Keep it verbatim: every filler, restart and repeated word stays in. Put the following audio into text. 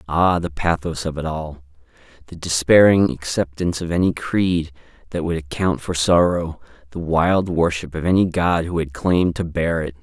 Ah, the pathos of it all. The despairing acceptance of any creed that would account for sorrow, the wild worship of any god who had claimed to bear it.